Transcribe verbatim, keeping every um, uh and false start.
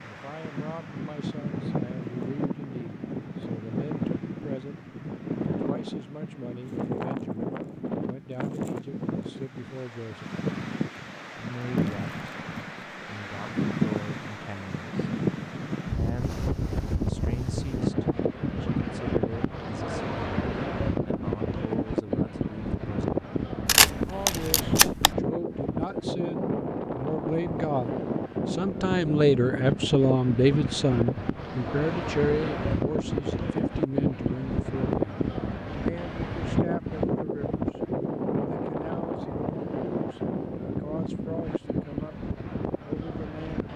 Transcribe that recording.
If I am robbed of my sons, I am bereaved indeed. So the men took the present, and twice as much money for Benjamin, and went down to Egypt and stood before Joseph. And they wept, and got for joy and tenderness. And the strain ceased, and she considered it as a sin, and on coals of not to leave the bosom. All this, Job did not sin, nor blame God. Sometime later, Absalom, David's son, prepared a chariot and horses and fifty men to run before him. And with the staff over the rivers, the canals and over the rivers, and caused frogs to come up over the land